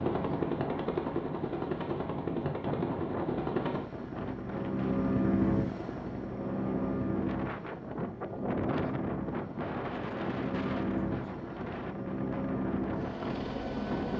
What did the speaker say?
(no speech)